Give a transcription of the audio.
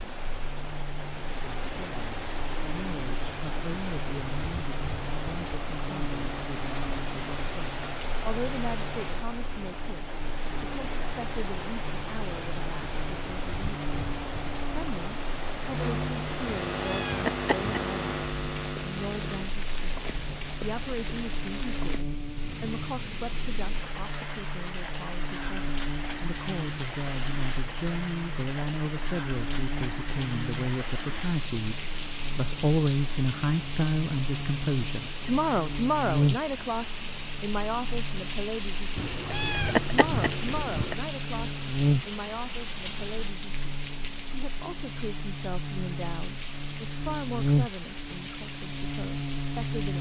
Although the magistrate promised to make haste, the Prince expected at least an hour would elapse before he reached it. Suddenly, helplessly tears rolled from his brilliant red eyes, and he rolled down his cheeks. The operation was soon concluded, and Lecoq swept the dust off the paper with a quality servant. In the course of God's united journey they ran over several creatures who came in the way of the proprieties, but always in a high style and with composure. Tomorrow, at 9 o'clock, in my office in the Palais de Justice. Tomorrow, at 9 o'clock, in my office in the Palais de Justice. He had also proved himself to be endowed with far more cleverness than Lecoq had supposed. Expected